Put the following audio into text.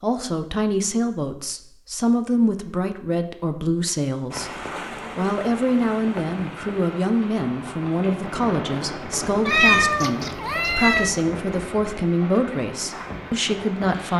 Also tiny sailboats, some of them with bright red or blue sails, while every now and then a crew of young men from one of the colleges sculled past them, practicing for the forthcoming boat race. She could not find